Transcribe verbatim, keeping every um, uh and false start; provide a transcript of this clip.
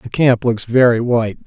The camp looks very white.